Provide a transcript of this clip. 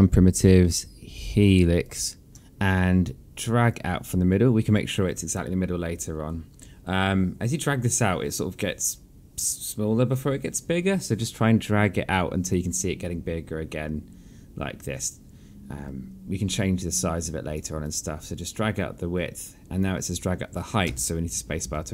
primitives, helix, and drag out from the middle. We can make sure it's exactly the middle later on. As you drag this out, it sort of gets smaller before it gets bigger, so just try and drag it out until you can see it getting bigger again, like this. We can change the size of it later on and stuff, so just drag out the width, and now it says drag up the height, so we need to spacebar to